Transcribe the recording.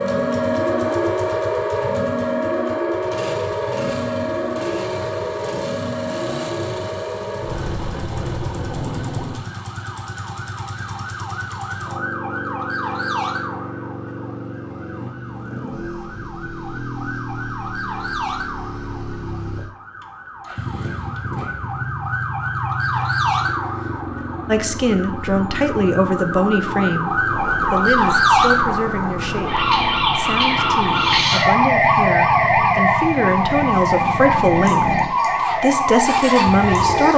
Like skin drawn tightly over the bony frame, the limbs still preserving their shape, sound teeth, abundant hair, and finger and toenails of frightful length. This desiccated mummy startled